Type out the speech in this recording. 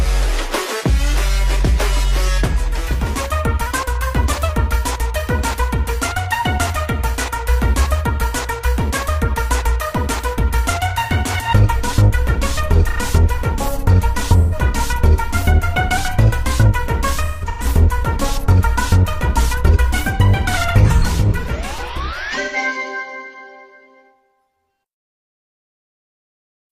(no speech)